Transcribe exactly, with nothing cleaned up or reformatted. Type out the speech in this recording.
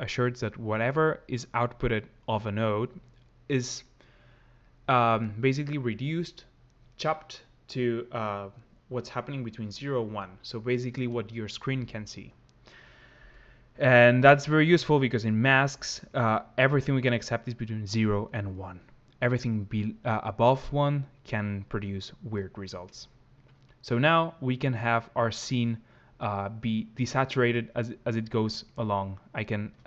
assures that whatever is outputted of a node is um, basically reduced, chopped to uh, what's happening between zero and one. So basically what your screen can see. And that's very useful because in masks, uh, everything we can accept is between zero and one. Everything be, uh, above one can produce weird results. So now we can have our scene uh, be desaturated as, as it goes along. I can